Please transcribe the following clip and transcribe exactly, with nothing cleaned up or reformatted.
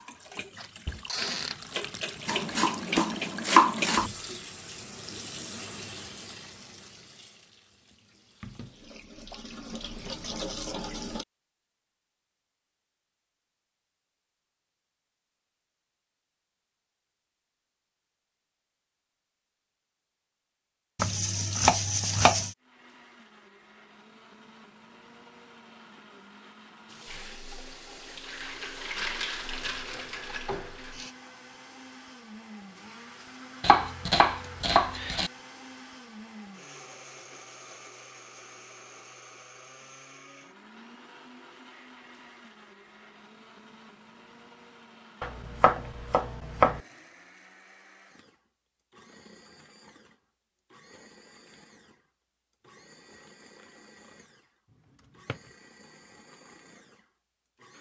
(no speech)